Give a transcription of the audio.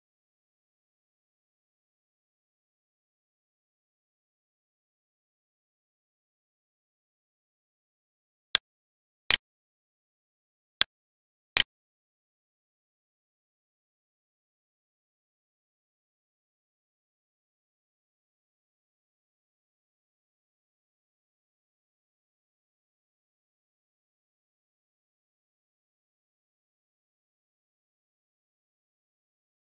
(no speech)